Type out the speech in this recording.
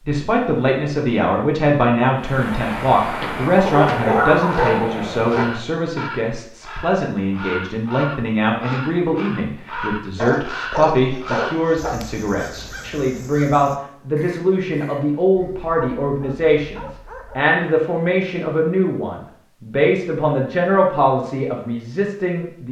Despite the lateness of the hour, which had by now turned 10 o'clock, the restaurant had a dozen tables or so in service of guests pleasantly engaged in lengthening out an agreeable evening, with dessert, coffee, liqueurs, and cigarettes. Actually, to bring about the dissolution of the old party organizations and the formation of a new one, based upon the general policy of resisting the